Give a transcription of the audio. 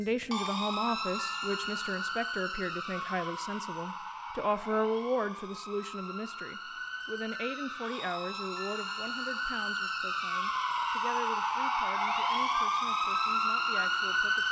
recommendation to the Home Office, which Mr. Inspector appeared to think highly sensible, to offer a reward for the solution of the mystery. Within 8 and 40 hours, a reward of £100 was proclaimed, together with a free pardon to any person or persons not the actual perpetrators